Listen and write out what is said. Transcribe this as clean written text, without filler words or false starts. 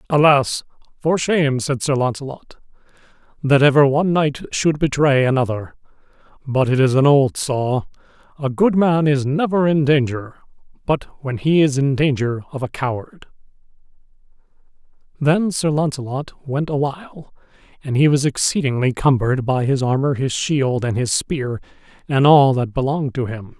"Alas, for shame," said Sir Launcelot, "that ever one knight should betray another. But it is an old saw, a good man is never in danger, but when he is in danger of a coward." Then Sir Launcelot went a while, and he was exceedingly cumbered by his armor, his shield, and his spear, and all that belonged to him.